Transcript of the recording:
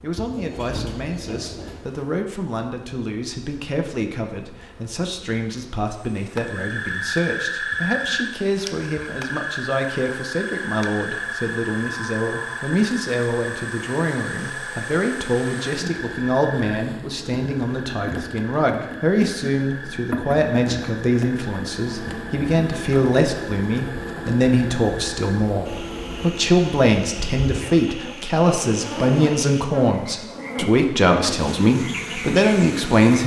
It was on the advice of Mansus that the road from London to Lewes had been carefully covered, and such streams as passed beneath that road had been searched. "Perhaps she cares for him as much as I care for Cedric, my lord," said little Mrs. Errol. When Mrs. Errol entered the drawing room, a very tall, majestic-looking old man was standing on the tiger-skin rug. Very soon, through the quiet magic of these influences, he began to feel less gloomy, and then he talked still more. "What chilblains, tender feet, calluses, bunions and corns." "It's weak, Jarvis tells me, but that only explains